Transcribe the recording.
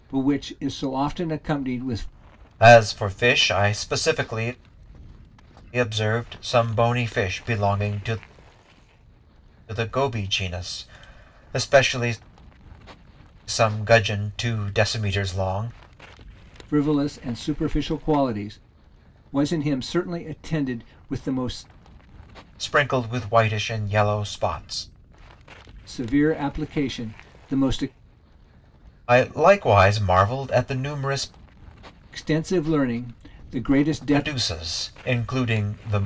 but which is so often accompanied with... As for fish, I specifically observed some bony fish belonging to the goby genus, especially some gudgeon 2 decimeters long. Frivolous and superficial qualities, was in him certainly attended with the most sprinkled with whitish and yellow spots. Severe application, the most... I likewise marveled at the numerous extensive learning, the greatest deduces, including the